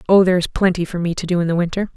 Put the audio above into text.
Oh, there's plenty for me to do in the winter.